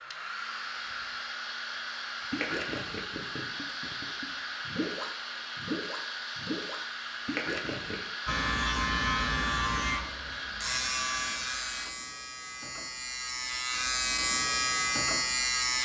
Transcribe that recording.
(no speech)